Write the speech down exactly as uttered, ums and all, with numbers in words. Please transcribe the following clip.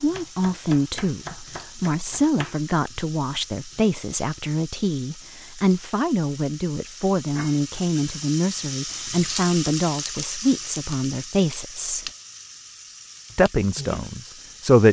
One often, too, Marcella forgot to wash their faces after a tea, and Fido would do it for them when he came into the nursery and found the dolls with sweets upon their faces. Stepping stones, so that